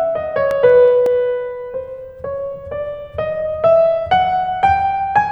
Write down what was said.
(no speech)